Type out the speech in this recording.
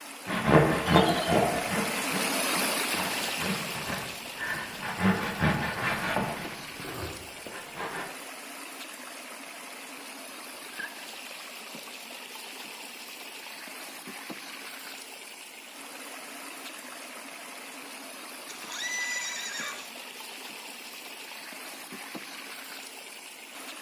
(no speech)